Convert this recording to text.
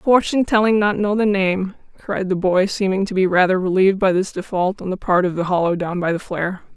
"Fortune-telling not know the name," cried the boy, seeming to be rather relieved by this default on the part of the hollow down by the flare.